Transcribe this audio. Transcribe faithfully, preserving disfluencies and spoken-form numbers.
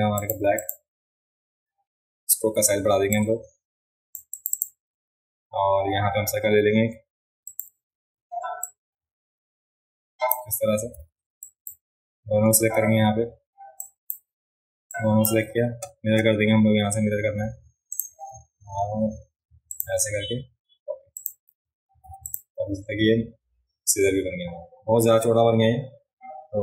हमारे का black, stroke का साइज बढ़ा देंगे हम लोग और यहाँ पे हम सर्कल ले लेंगे इस तरह से, दोनों सेलेक्ट करेंगे, यहाँ पे दोनों सेलेक्ट किया, मिरर कर देंगे हम लोग, यहाँ से मिरर करना है और ऐसे करके अब ये सीधर भी बन गया, बहुत ज़्यादा चौड़ा बन गया है।